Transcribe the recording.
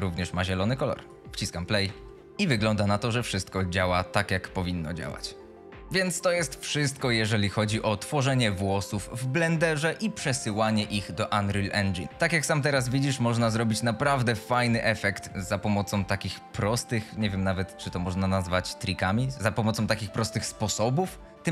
również ma zielony kolor. Wciskam play i wygląda na to, że wszystko działa tak, jak powinno działać. Więc to jest wszystko, jeżeli chodzi o tworzenie włosów w Blenderze i przesyłanie ich do Unreal Engine. Tak jak sam teraz widzisz, można zrobić naprawdę fajny efekt za pomocą takich prostych, nie wiem nawet czy to można nazwać trikami, za pomocą takich prostych sposobów.